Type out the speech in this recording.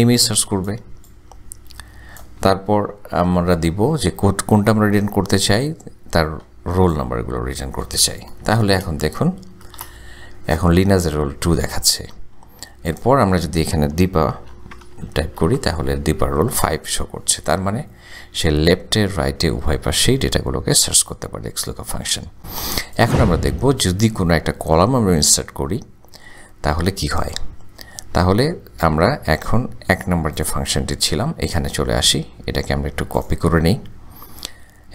Image search করবে, তারপর আমরা দিব যে কোনটা আমরা রিটার্ন করতে চাই, তার রোল নাম্বারগুলো রিটার্ন করতে চাই। তাহলে এখন দেখুন, এখন লিনাজের রোল 2 দেখাচ্ছে। এরপর আমরা যদি এখানে দীপা টাইপ করি তাহলে দীপার রোল 5 শো করছে। তার মানে সে লেফটে রাইটে উভয় পাশেই ডেটাগুলোকে সার্চ করতে পারে XLOOKUP ফাংশন। এখন আমরা দেখব যদি কোনো একটা কলাম আমরা ইনসার্ট করি তাহলে কি হয়। তাহলে আমরা এখন 1 নম্বর যে ফাংশনটি ছিলাম এখানে চলে আসি, এটাকে আমরা একটু কপি করে নিই।